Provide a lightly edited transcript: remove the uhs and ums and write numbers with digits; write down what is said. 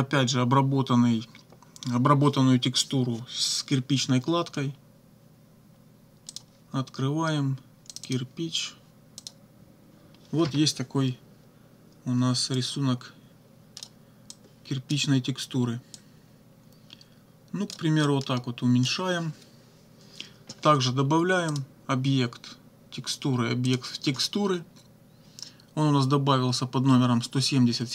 Опять же обработанную текстуру с кирпичной кладкой. Открываем кирпич. Вот есть такой у нас рисунок кирпичной текстуры. Ну, к примеру, вот так вот уменьшаем. Также добавляем объект текстуры, Он у нас добавился под номером 170.